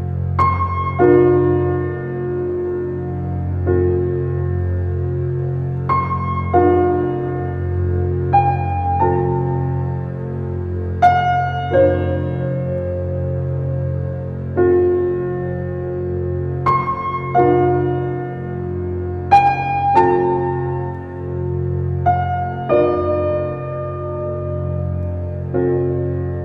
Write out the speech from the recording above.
(no speech)